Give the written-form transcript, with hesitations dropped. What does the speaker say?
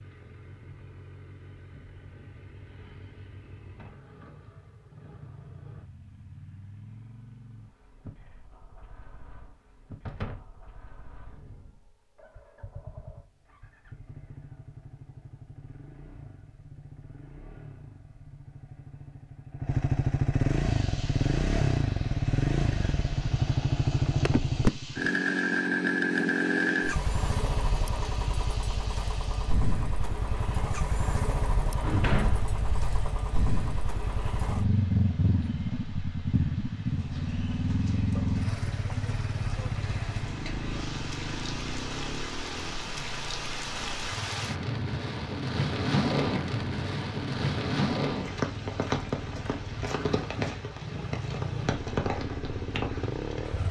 (no speech)